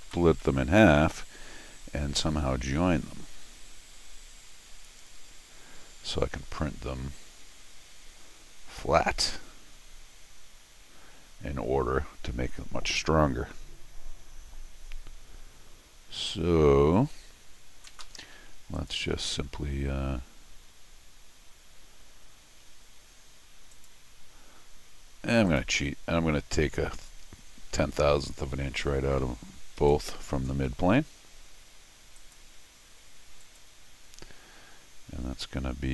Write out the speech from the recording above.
split them in half and somehow join them. So I can print them flat in order to make it much stronger. So let's just simply I'm going to cheat, and I'm going to take a 10,000th of an inch right out of both from the midplane, and that's going to be